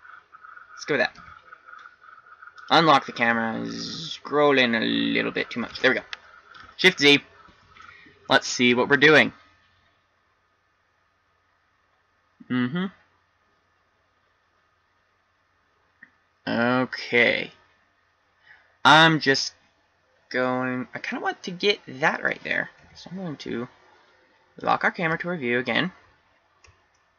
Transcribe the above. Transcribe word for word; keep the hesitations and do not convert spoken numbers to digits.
Let's go with that. Unlock the camera. Scroll in a little bit too much. There we go. Shift Z. Let's see what we're doing. Mm-hmm. Okay. I'm just going... I kind of want to get that right there. So I'm going to lock our camera to our view again.